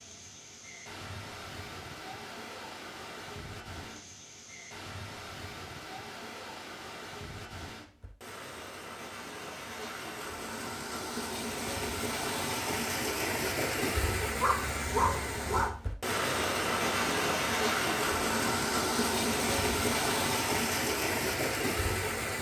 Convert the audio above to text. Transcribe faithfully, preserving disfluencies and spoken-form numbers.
(no speech)